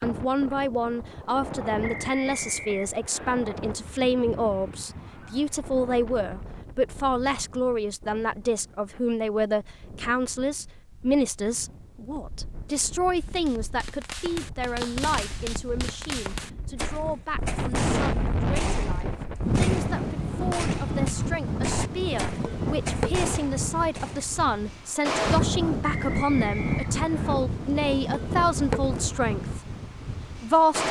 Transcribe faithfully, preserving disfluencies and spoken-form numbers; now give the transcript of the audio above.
and one by one, after them, the ten lesser spheres expanded into flaming orbs. Beautiful they were, but far less glorious than that disk of whom they were the counsellors, ministers. What? Destroy things that could feed their own life into a machine to draw back from the sun a greater life. Things that could forge of their strength a spear, which, piercing the side of the sun, sent gushing back upon them a tenfold, nay, a thousandfold strength. Vast